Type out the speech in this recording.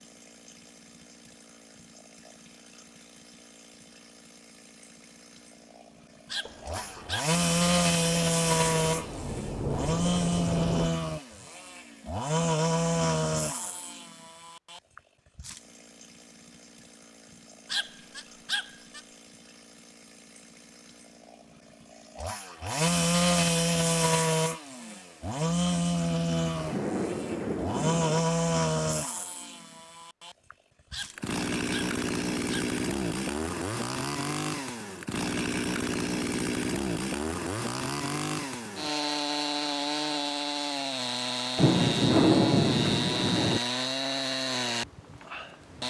(no speech)